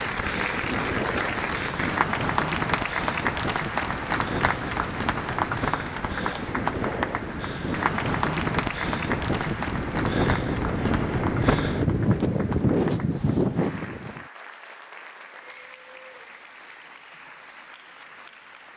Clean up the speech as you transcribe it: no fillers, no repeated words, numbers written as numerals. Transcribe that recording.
(no speech)